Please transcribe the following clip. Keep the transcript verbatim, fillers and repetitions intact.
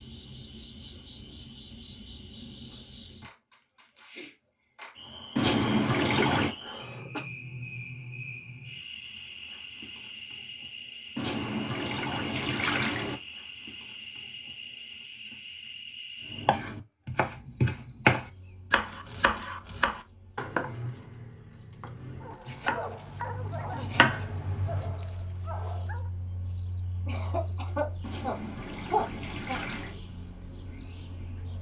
(no speech)